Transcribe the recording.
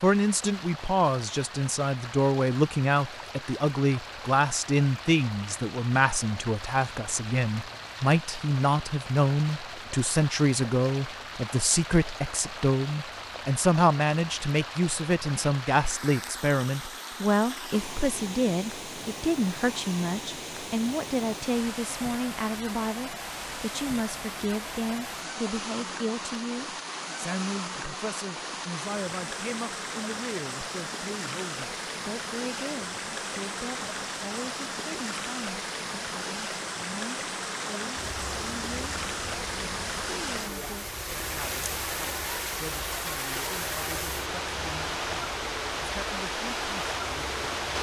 For an instant we paused just inside the doorway, looking out at the ugly, glassed-in things that were massing to attack us again. Might he not have known, 2 centuries ago, of the secret exit dome, and somehow managed to make use of it in some ghastly experiment? Well, if Pussy did, it didn't hurt you much. And what did I tell you this morning out of the Bible? That you must forgive them who behave ill to you? Samuel, the professor, and Isaiah came up in the rear with their 3 roses. That's very good. Good devil. Always is good and fine.